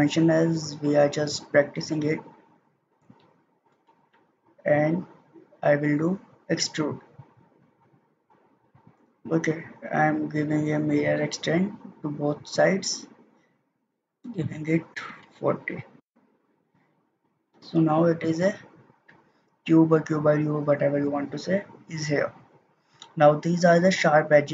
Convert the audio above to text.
mentioned as we are just practicing it, and I will do extrude. Okay, I am giving a mirror extend to both sides, giving it 40. So now it is a cube or cube or U, whatever you want to say, is here. Now these are the sharp edges